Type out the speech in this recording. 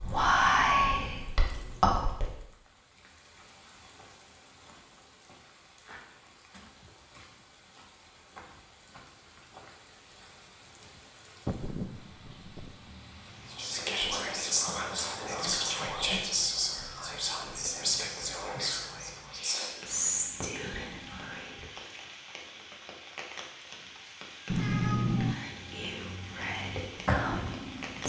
wide open.